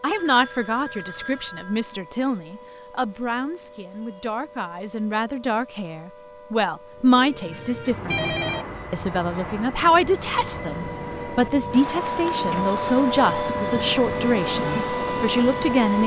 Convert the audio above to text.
I have not forgot your description of Mr. Tilney. A brown skin with dark eyes and rather dark hair. Well, my taste is different. Isabella looking up, how I detest them! But this detestation, though so just, was of short duration, for she looked again in